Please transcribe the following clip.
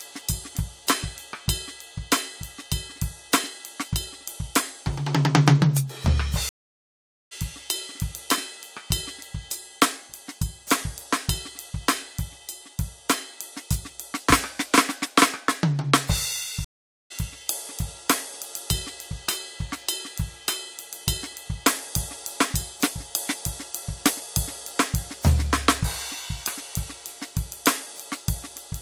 (no speech)